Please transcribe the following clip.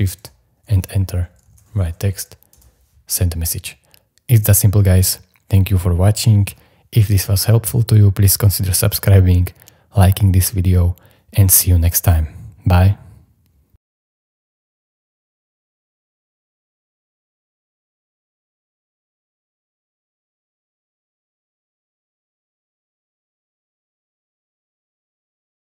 Shift and Enter, write text, send a message. It's that simple, guys. Thank you for watching. If this was helpful to you, please consider subscribing, liking this video, and see you next time. Bye.